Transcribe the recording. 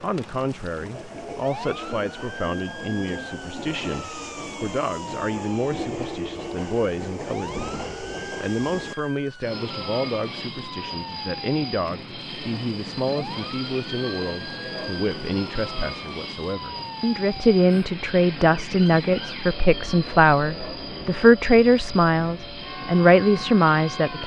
On the contrary, all such flights were founded in mere superstition, for dogs are even more superstitious than boys in colored people. And the most firmly established of all dog superstitions is that any dog, be he the smallest and feeblest in the world, will whip any trespasser whatsoever. Drifted in to trade dust and nuggets for picks and flour. The fur trader smiled, and rightly surmised that the